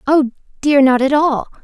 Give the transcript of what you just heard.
Oh dear, not at all.